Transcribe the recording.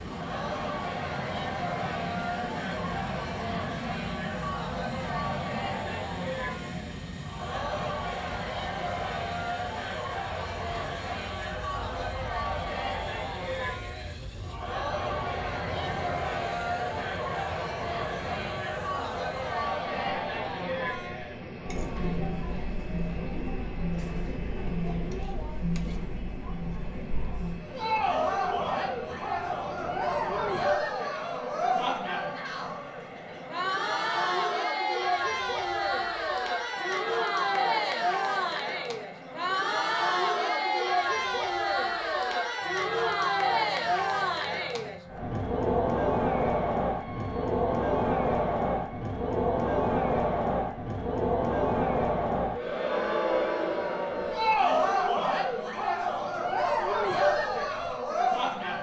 (no speech)